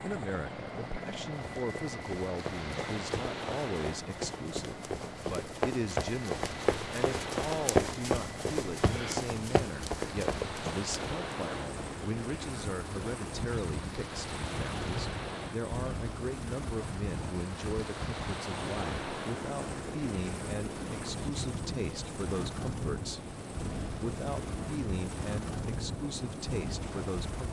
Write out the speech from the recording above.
In America, the passion for physical well-being is not always exclusive, but it is general, and if all do not feel it in the same manner, yet what is felt by all? When riches are hereditarily fixed in families, there are a great number of men who enjoy the comforts of life without feeling an exclusive taste for those comforts.